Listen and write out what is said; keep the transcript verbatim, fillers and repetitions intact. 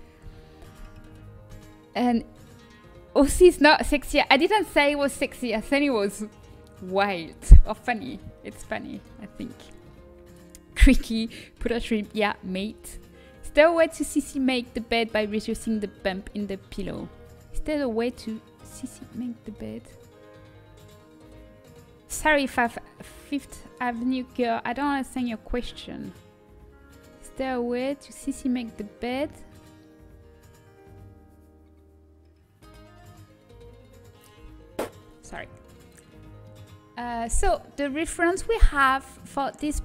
And Aussie's not sexy. I didn't say it was sexy. I said it was wild or funny. It's funny, I think. Creaky, put a shrimp. Yeah, mate. Is there a way to C C make the bed by reducing the bump in the pillow? Is there a way to C C make the bed? Sorry, Fifth Avenue girl. I don't understand your question. Is there a way to C C make the bed? Sorry. Uh, so the reference we have for this